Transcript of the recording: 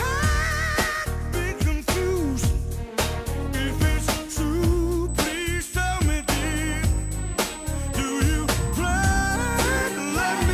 (no speech)